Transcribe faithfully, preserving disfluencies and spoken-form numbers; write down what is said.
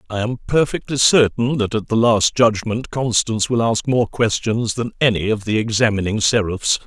I am perfectly certain that at the Last Judgment Constance will ask more questions than any of the examining seraphs.